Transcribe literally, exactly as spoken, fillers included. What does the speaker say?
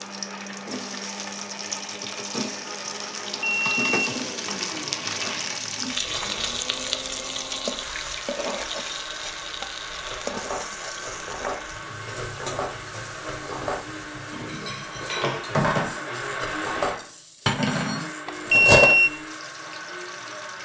(no speech)